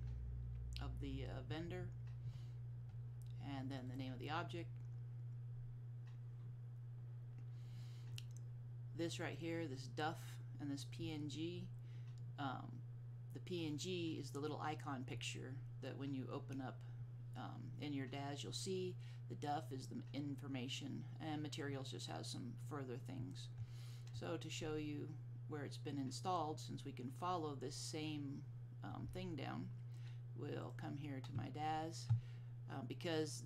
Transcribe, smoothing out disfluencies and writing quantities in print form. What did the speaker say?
of the vendor, and then the name of the object. This right here, this duff and this PNG, the PNG is the little icon picture that when you open up in your DAZ you'll see. The duff is the information, and materials just has some further things. So to show you where it's been installed, since we can follow this same thing down, we'll come here to my DAZ because